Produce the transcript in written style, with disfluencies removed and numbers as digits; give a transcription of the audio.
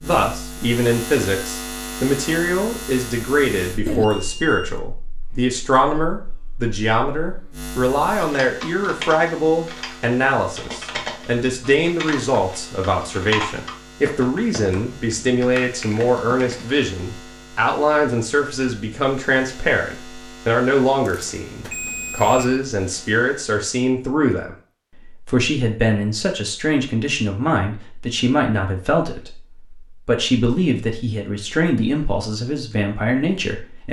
Thus, even in physics, the material is degraded before the spiritual. The astronomer, the geometer, rely on their irrefragable analysis and disdain the results of observation. If the reason be stimulated to more earnest vision, outlines and surfaces become transparent and are no longer seen. Causes and spirits are seen through them. For she had been in such a strange condition of mind that she might not have felt it. But she believed that he had restrained the impulses of his vampire nature,